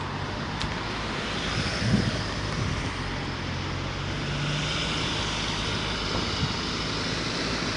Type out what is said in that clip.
(no speech)